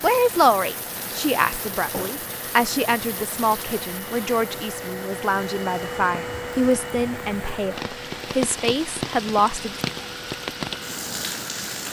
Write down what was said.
"Where's Laurie?" she asked abruptly, as she entered the small kitchen where George Eastman was lounging by the fire. He was thin and pale. His face had lost its